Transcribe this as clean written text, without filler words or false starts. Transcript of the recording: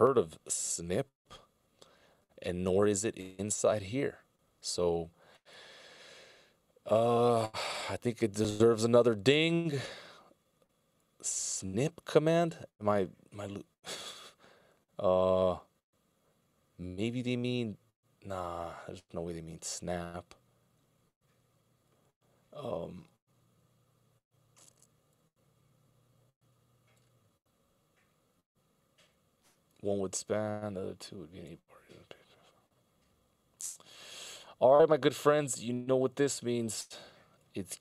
heard of SNP, and nor is it inside here. So I think it deserves another ding. SNP command? Maybe they mean, nah, there's no way they mean snap. One would span, the other two would be an 8 party. All right, my good friends, you know what this means. It's